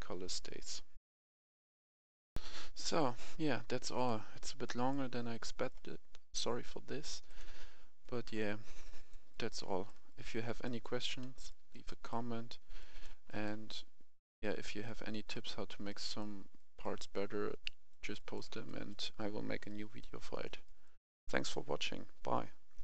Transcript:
color states. So yeah, that's all. It's a bit longer than I expected. Sorry for this, but yeah, that's all. If you have any questions, leave a comment, and yeah, if you have any tips how to make some parts better, just post them and I will make a new video for it. Thanks for watching. Bye.